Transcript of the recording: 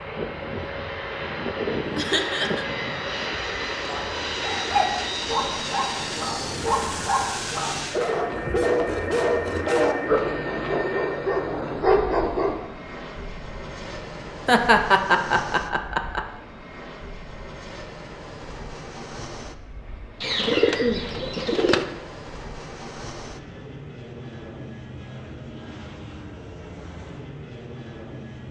(no speech)